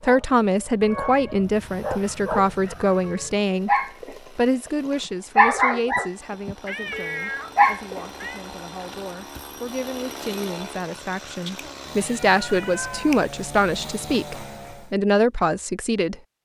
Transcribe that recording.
Sir Thomas had been quite indifferent to Mr. Crawford's going or staying, but his good wishes for Mr. Yates's having a pleasant journey, as he walked with him to the hall door, were given with genuine satisfaction. Mrs. Dashwood was too much astonished to speak, and another pause succeeded.